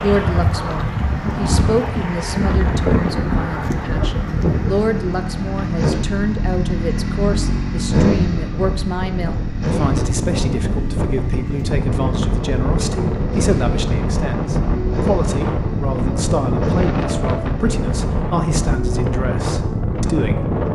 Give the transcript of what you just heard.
Lord Luxmore. He spoke in the smothered tones of violent passion. Lord Luxmore has turned out of its course the stream that works my mill. I find it especially difficult to forgive people who take advantage of the generosity he so lavishly extends. Quality, rather than style, and plainness, rather than prettiness, are his standards in dress. Doing